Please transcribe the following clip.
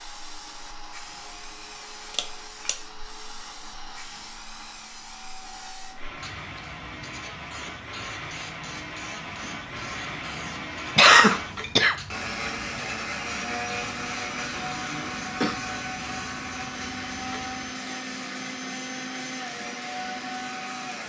(no speech)